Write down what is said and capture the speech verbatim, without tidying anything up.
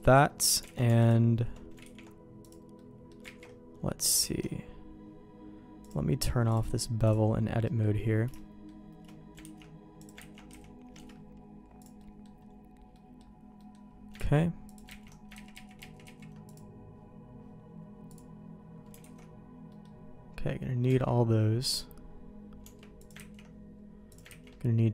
that, and let's see. Let me turn off this bevel in edit mode here. Okay. Okay, gonna need all those. Gonna need